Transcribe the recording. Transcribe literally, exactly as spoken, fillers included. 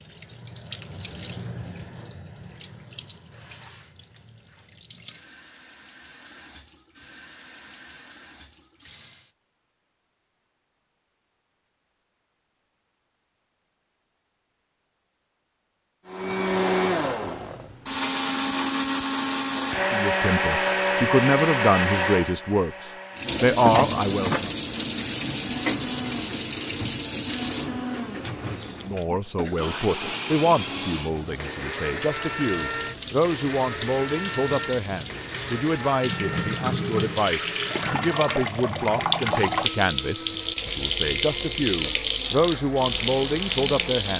In this temple, he could never have done his greatest works. They are, I welcome, nor so well put. We want few moldings, we say, just a few. Those who want moldings, hold up their hands. Would you advise him, if he asked your advice, to give up his wood blocks and take to canvas? You will say, just a few. Those who want moldings, hold up their hands.